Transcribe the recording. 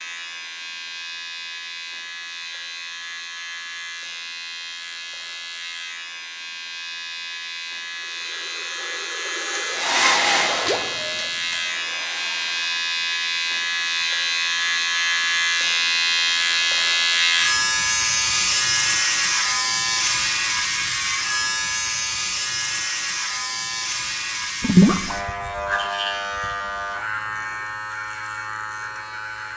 (no speech)